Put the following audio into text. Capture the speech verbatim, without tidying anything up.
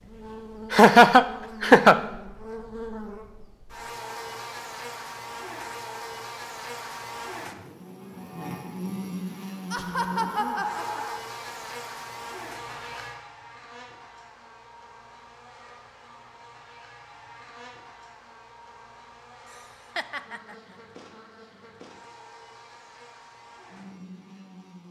(no speech)